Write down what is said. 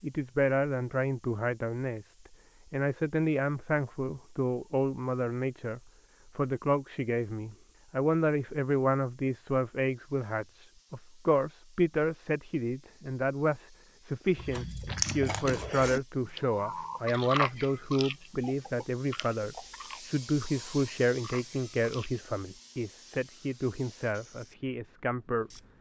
it is better than trying to hide our nest, and I certainly am thankful to old Mother Nature for the cloak she gave me. I wonder if every one of these 12 eggs will hatch. Of course, Peter said he did, and that was sufficient excuse for Strutter to show off. I am one of those who believe that every father should do his full share in taking care of his family, said he to himself as he scampered